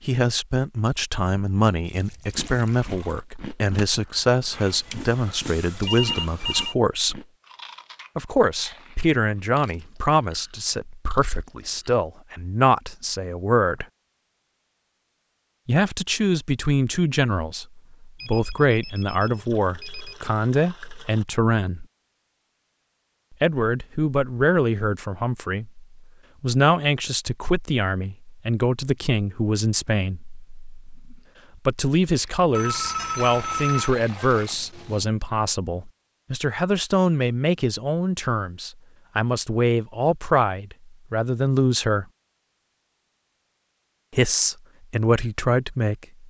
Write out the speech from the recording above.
He has spent much time and money in experimental work, and his success has demonstrated the wisdom of his course. Of course, Peter and Johnny promised to sit perfectly still and not say a word. You have to choose between two generals, both great in the art of war, Conde and Turenne. Edward, who but rarely heard from Humphrey, was now anxious to quit the army and go to the king who was in Spain. But to leave his colors while things were adverse was impossible. Mr. Heatherstone may make his own terms. I must waive all pride rather than lose her. Hiss! And what he tried to make